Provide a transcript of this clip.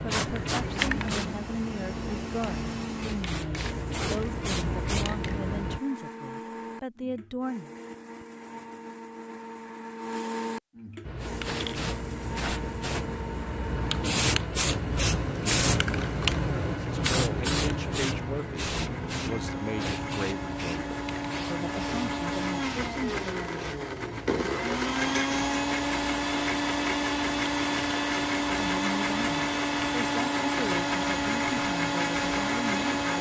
For the perception of the heaven and the earth is good, seemingly, those things that belong to him intrinsically, but the adornment. H.H. Murphy was the major grave reporter. So that the functions of nutrition